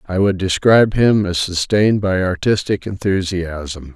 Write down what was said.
I would describe him as sustained by artistic enthusiasm.